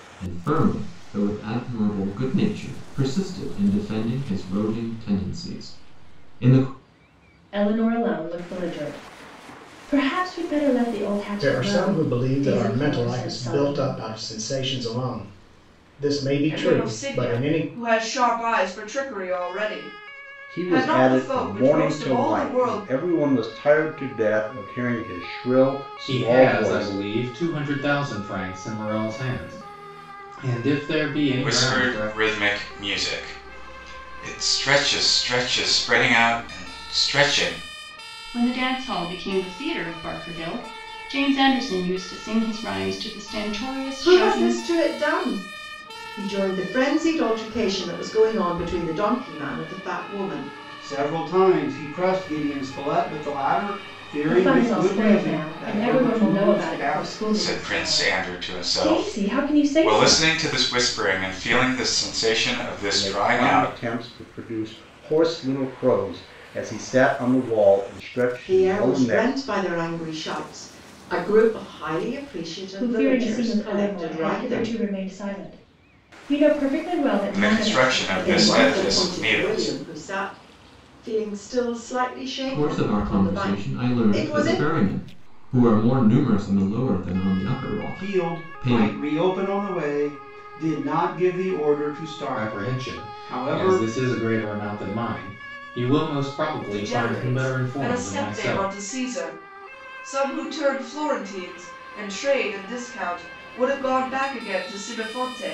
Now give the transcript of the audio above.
and firmly, though with admirable good nature, persisted in defending his roving tendencies. Eleanor alone looked belligerent. Perhaps we'd better let the old hatchet. There are some who believe that our mental life is built up out of sensations alone. This may be true, but in any who has sharp eyes for trickery already. He was at it from morning till night, and everyone was tired to death of hearing his shrill, small voice. I believe, 200,000 francs in Morel's hands. And if there be any whispered rhythmic music, it stretches, spreading out and stretching. When the dance hall became the theater of Barkerville, James Anderson used to sing his rhymes to the stentorious shouting. Who has this to it done? He joined the frenzied altercation that was going on between the donkey man and the fat woman. Several times he pressed Gideon Spilett, but the latter, fearing the good reason that everyone will know about it before school, said Prince Andrew to himself. Stacy, how can you say While listening to this whispering and feeling the sensation of this crying out, attempts to produce hoarse little crows as he sat on the wall and stretched the air was rent by their angry shouts. A group of highly appreciative villagers collected round them. The two remained silent. You know perfectly well that the construction of this edifice needles. Who sat, feeling still slightly shaken. In the course of our conversation, I learned that the ferrymen, who are more numerous on the lower than on the upper rock, might reopen on the way, did not give the order to start apprehension. However, as this is a greater amount than mine, you will most probably find him better informed than myself. Onto Caesar. Some who turned Florentines and trade and discount would have gone back again to Sinofonte.